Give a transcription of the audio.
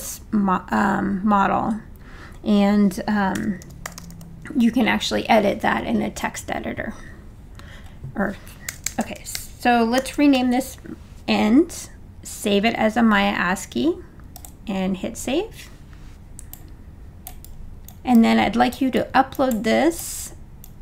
model, and you can actually edit that in a text editor. Okay, so let's rename this end, save it as a Maya ASCII, and hit save. And then I'd like you to upload this